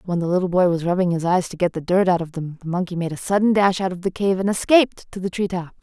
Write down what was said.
When the little boy was rubbing his eyes to get the dirt out of them, the monkey made a sudden dash out of the cave and escaped to the treetop.